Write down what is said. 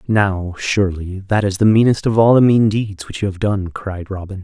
"Now, surely, that is the meanest of all the mean deeds which you have done," cried Robin.